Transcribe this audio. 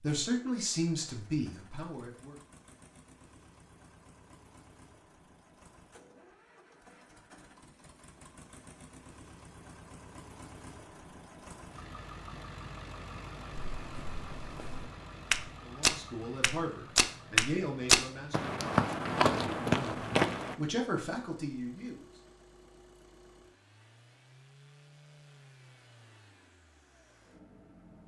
There certainly seems to be a power at work. Law school at Harvard, and Yale made him a master. Whichever faculty you use.